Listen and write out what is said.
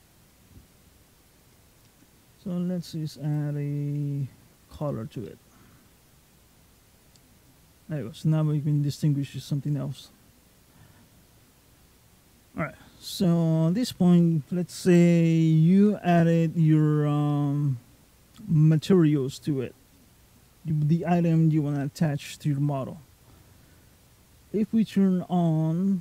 So let's just add a color to it. There you go. So now we can distinguish something else. Alright, so at this point, let's say you added your materials to it, the item you want to attach to your model. If we turn on